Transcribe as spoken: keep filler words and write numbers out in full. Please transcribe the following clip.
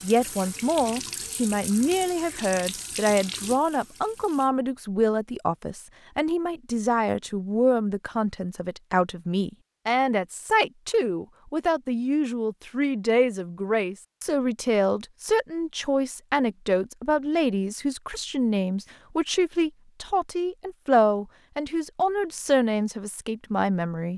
Yet once more he might merely have heard that I had drawn up Uncle Marmaduke's will at the office, and he might desire to worm the contents of it out of me. And at sight, too, without the usual three days of grace, so retailed certain choice anecdotes about ladies whose Christian names were chiefly Totty and Flo, and whose honoured surnames have escaped my memory.